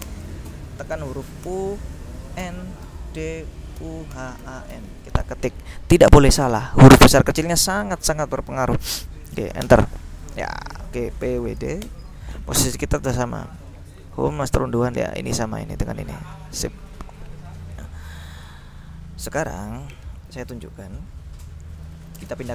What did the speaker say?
tekan huruf U N D U H A N, kita ketik, tidak boleh salah, huruf besar kecilnya sangat berpengaruh. Oke, enter ya. Oke, PWD, posisi kita sudah sama, home master unduhan ya, ini sama ini dengan ini, sip. Sekarang saya tunjukkan, kita pindah